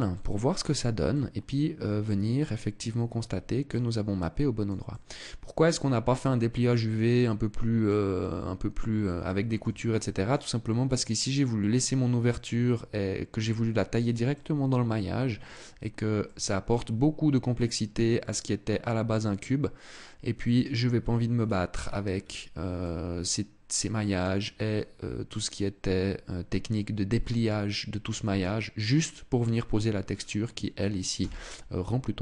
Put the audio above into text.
pour voir ce que ça donne et puis venir effectivement constater que nous avons mappé au bon endroit. Pourquoi est-ce qu'on n'a pas fait un dépliage UV un peu plus avec des coutures, etc. Tout simplement parce qu'ici j'ai voulu laisser mon ouverture et que j'ai voulu la tailler directement dans le maillage et que ça apporte beaucoup de complexité à ce qui était à la base un cube. Et puis je n'avais pas envie de me battre avec ces maillages et tout ce qui était technique de dépliage de tout ce maillage juste pour venir poser la texture qui elle ici rend plutôt